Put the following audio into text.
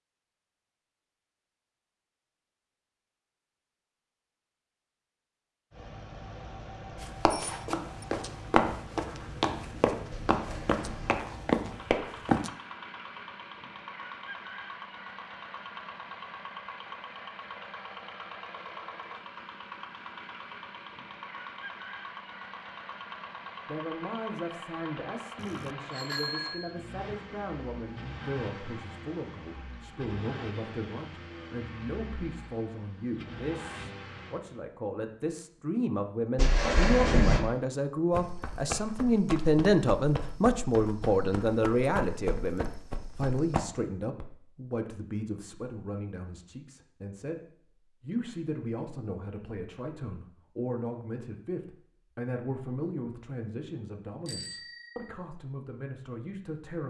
There were miles of sand as smooth and shiny as the skin of a savage brown woman. There are places full of gold, spilling over left and right, and no piece falls on you. What shall I call it? This dream of women grew up in my mind as I grew up as something independent of and much more important than the reality of women. Finally, he straightened up, wiped the beads of sweat running down his cheeks, and said, "You see that we also know how to play a tritone, or an augmented fifth, and that we're familiar with transitions of dominance. What costume of the minister used to terror